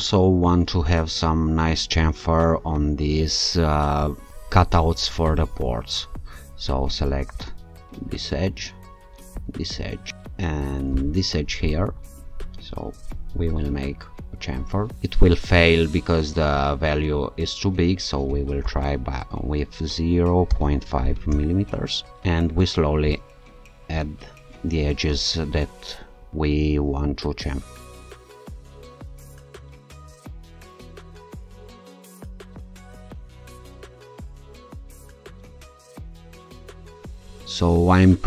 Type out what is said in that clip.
also want to have some nice chamfer on these cutouts for the ports. So select this edge, and this edge here. So we will make a chamfer. It will fail because the value is too big, so we will try with 0.5 millimeters, and we slowly add the edges that we want to chamfer. So I'm